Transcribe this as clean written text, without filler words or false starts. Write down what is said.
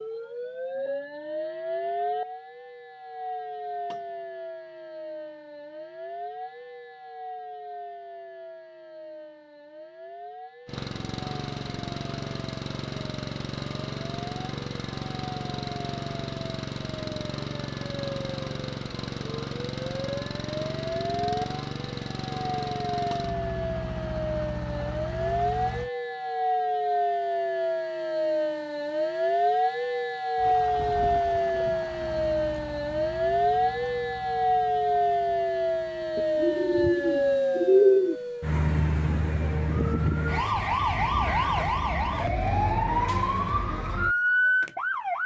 (no speech)